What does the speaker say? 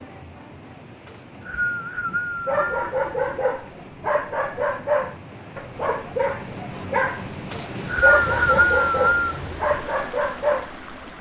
(no speech)